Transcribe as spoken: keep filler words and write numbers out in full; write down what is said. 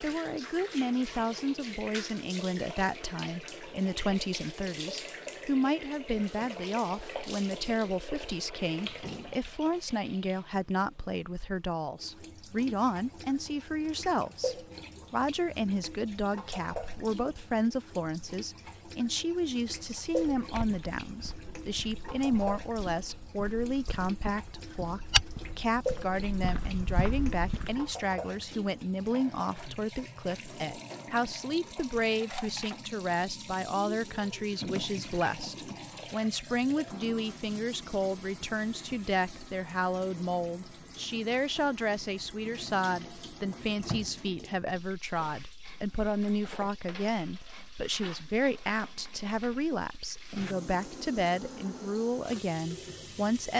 There were a good many thousands of boys in England at that time, in the twenties and thirties, who might have been badly off, when the terrible fifties came, if Florence Nightingale had not played with her dolls. Read on, and see for yourselves. Roger and his good dog Cap were both friends of Florence's, and she was used to seeing them on the downs, the sheep in a more or less orderly compact flock, Cap guarding them and driving back any stragglers who went nibbling off toward the cliff edge. How sleep the brave who sink to rest, by all their country's wishes blessed, when spring with dewy fingers cold returns to deck their hallowed mould. She there shall dress a sweeter sod than fancy's feet have ever trod, and put on the new frock again. But she was very apt to have a relapse, and go back to bed and gruel again, once at